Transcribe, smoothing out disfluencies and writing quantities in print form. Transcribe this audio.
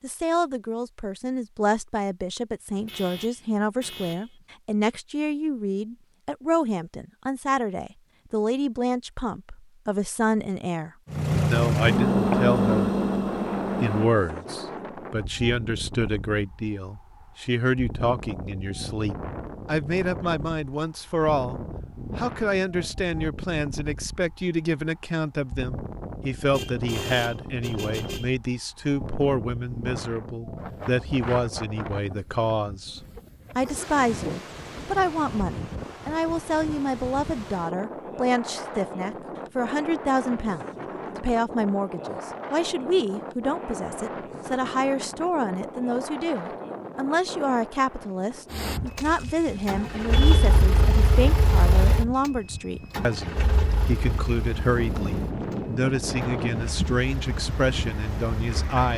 The sale of the girl's person is blessed by a bishop at St. George's, Hanover Square, and next year you read, at Roehampton, on Saturday, the Lady Blanche Pump of a son and heir. No, I didn't tell her in words, but she understood a great deal. She heard you talking in your sleep. I've made up my mind once for all. How could I understand your plans and expect you to give an account of them? He felt that he had, anyway, made these two poor women miserable, that he was, anyway, the cause. I despise you, but I want money, and I will sell you my beloved daughter, Blanche Stiffneck, for 100,000 pounds to pay off my mortgages. Why should we, who don't possess it, set a higher store on it than those who do? Unless you are a capitalist, you cannot visit him in the recesses of his bank parlor in Lombard Street. He concluded hurriedly, noticing again a strange expression in Donia's eyes.